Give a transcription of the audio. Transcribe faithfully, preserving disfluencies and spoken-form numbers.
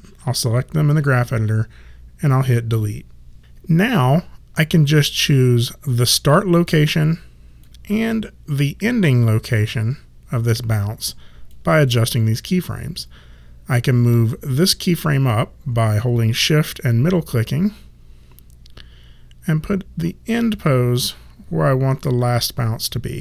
I'll select them in the graph editor and I'll hit delete. Now I can just choose the start location and the ending location of this bounce by adjusting these keyframes. I can move this keyframe up by holding shift and middle clicking and put the end pose where I want the last bounce to be.